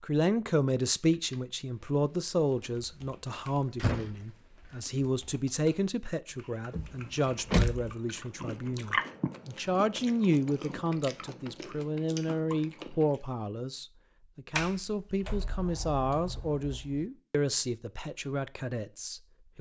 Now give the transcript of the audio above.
Krylenko made a speech in which he implored the soldiers not to harm Dukhanin, as he was to be taken to Petrograd and judged by the Revolutionary Tribunal. Charging you with the conduct of these preliminary pourparlers, the Council of People's Commissars orders you to receive the Petrograd Cadets,